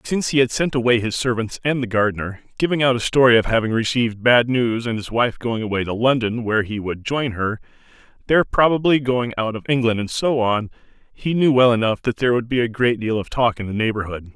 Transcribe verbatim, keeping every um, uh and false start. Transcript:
since he had sent away his servants and the gardener, giving out a story of having received bad news and his wife going away to London, where he would join her, they're probably going out of England and so on, he knew well enough that there would be a great deal of talk in the neighborhood.